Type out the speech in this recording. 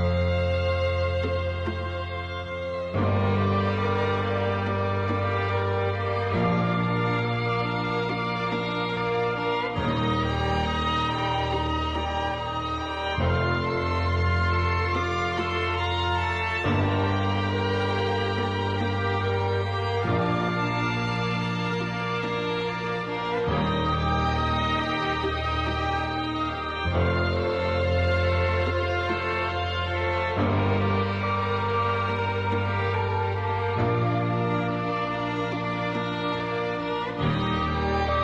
(no speech)